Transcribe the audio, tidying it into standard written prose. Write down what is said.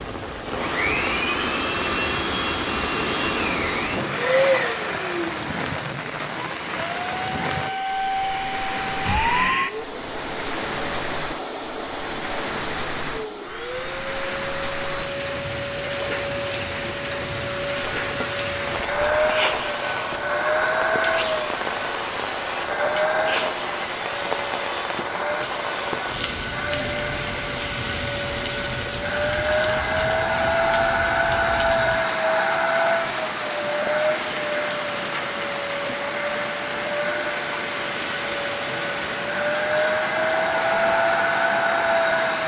(no speech)